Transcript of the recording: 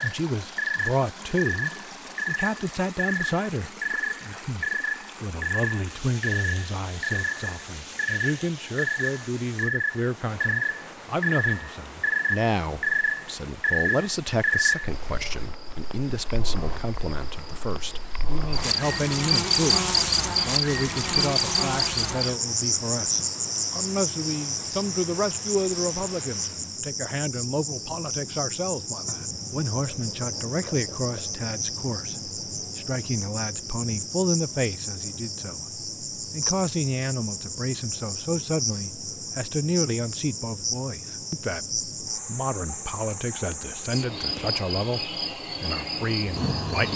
When she was brought to, the captain sat down beside her. With a lovely twinkle in his eye, said softly: "If you can shirk your duties with a clear conscience, I've nothing to say." "Now," said Nicholl, "let us attack the second question, an indispensable complement of the first." "We may get help any minute, too. The longer we can put off a clash, the better it will be for us. Unless we come to the rescue of the Republicans and take a hand in local politics ourselves, my lad." One horseman shot directly across Tad's course, striking the lad's pony full in the face as he did so, and causing the animal to brace himself so suddenly as to nearly unseat both boys. "That modern politics has descended to such a level, in our free and enlightened